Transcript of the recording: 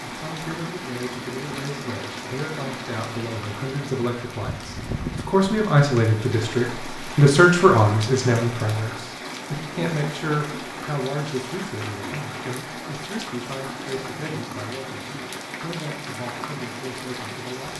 Hundreds of electric lights. Of course we have isolated the district, and the search for otters is now in progress. If you can't make sure how large the species is, it's risky trying to trace the babies by looking. Go back to that 100 close look into the water.